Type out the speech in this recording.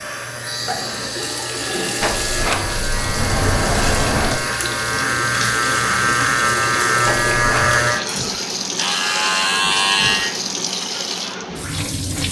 (no speech)